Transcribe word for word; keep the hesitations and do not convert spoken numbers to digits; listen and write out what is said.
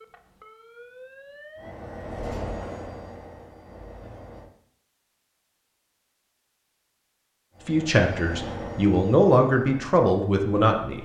Few chapters, you will no longer be troubled with monotony.